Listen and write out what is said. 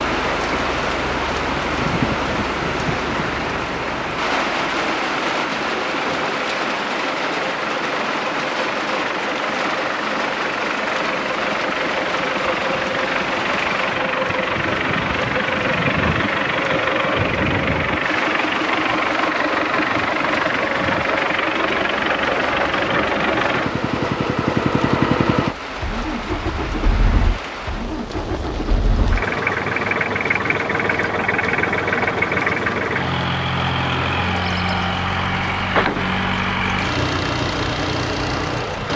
(no speech)